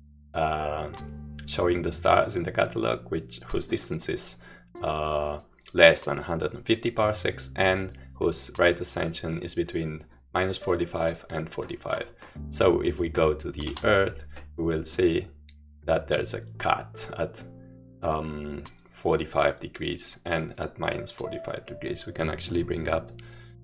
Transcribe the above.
showing the stars in the catalog whose distance is less than 150 parsecs and whose right ascension is between -45 and 45. So if we go to the Earth, we will see that there's a cut at 45 degrees and at -45 degrees. We can actually bring up